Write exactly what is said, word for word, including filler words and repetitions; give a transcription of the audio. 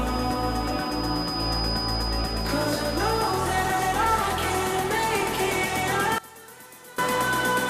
(no speech)